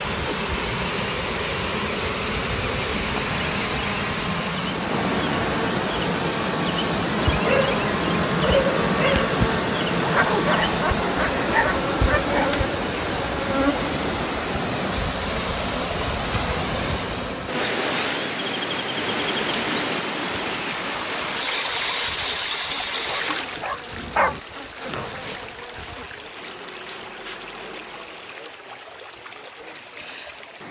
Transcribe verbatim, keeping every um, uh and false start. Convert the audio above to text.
(no speech)